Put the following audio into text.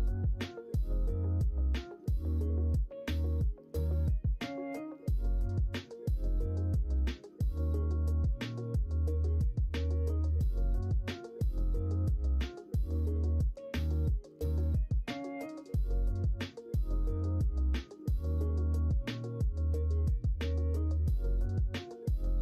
(no speech)